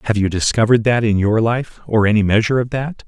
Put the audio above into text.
Have you discovered that in your life, or any measure of that?